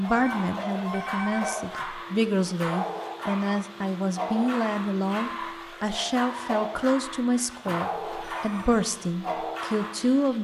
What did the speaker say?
bombardment had recommenced vigorously, and as I was being led along, a shell fell close to my skull and, bursting, killed 2 of